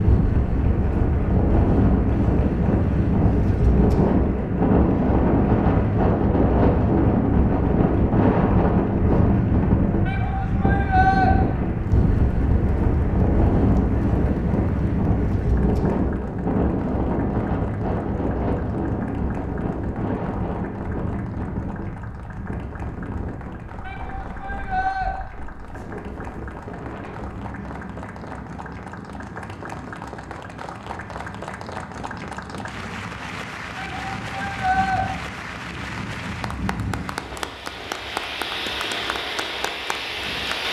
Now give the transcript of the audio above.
(no speech)